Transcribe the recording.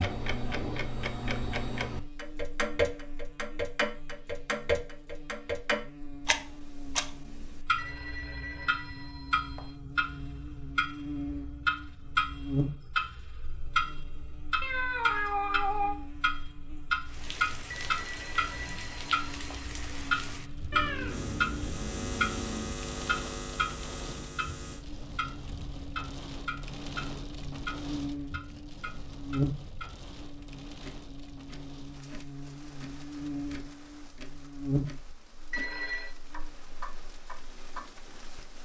(no speech)